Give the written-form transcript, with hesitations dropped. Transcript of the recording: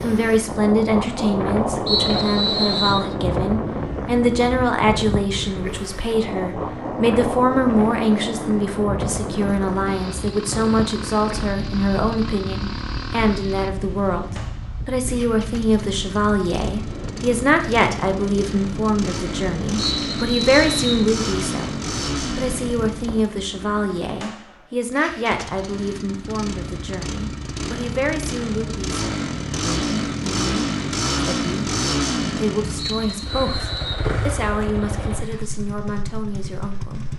some very splendid entertainments, which Madame Clairval had given, and the general adulation which was paid her, made the former more anxious than before to secure an alliance that would so much exalt her in her own opinion and in that of the world. But I see you are thinking of the Chevalier. He is not yet, I believe, informed of the journey, but he very soon will be so. But I see you are thinking of the Chevalier. He is not yet, I believe, informed of the journey, but he very soon will be so. They will destroy us both. This hour you must consider the Signor Montoni as your uncle.